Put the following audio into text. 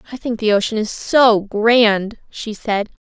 I think the ocean is so grand, she said.